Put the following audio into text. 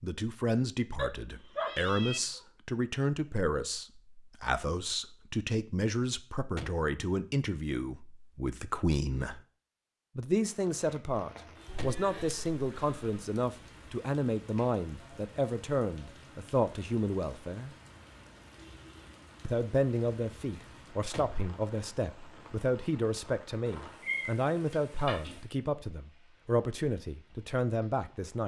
The two friends departed, Aramis to return to Paris, Athos to take measures preparatory to an interview with the Queen. But these things set apart, was not this single confidence enough to animate the mind that ever turned a thought to human welfare? Without bending of their feet, or stopping of their step, without heed or respect to me, and I am without power to keep up to them, or opportunity to turn them back this night.